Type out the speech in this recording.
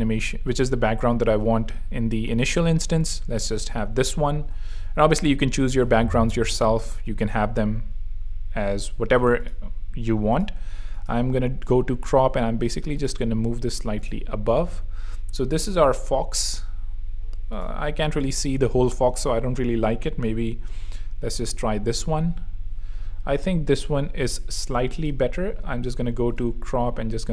animation, which is the background that I want in the initial instance. Let's just have this one. And obviously you can choose your backgrounds yourself. You can have them as whatever you want. I'm gonna go to crop, and I'm basically just gonna move this slightly above. So this is our fox. I can't really see the whole fox, so I don't really like it. Maybe let's just try this one. I think this one is slightly better. I'm just gonna go to crop and just